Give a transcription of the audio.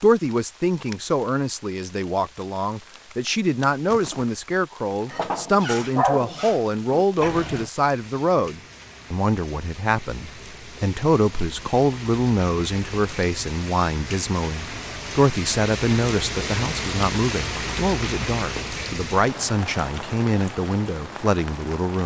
Dorothy was thinking so earnestly as they walked along that she did not notice when the Scarecrow stumbled into a hole and rolled over to the side of the road, and wonder what had happened. And Toto put his cold little nose into her face and whined dismally. Dorothy sat up and noticed that the house was not moving, nor was it dark, for the bright sunshine came in at the window, flooding the little room.